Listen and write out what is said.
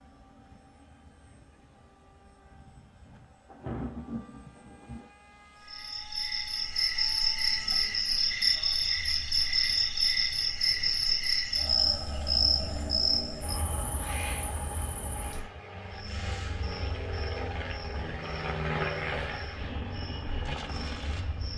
(no speech)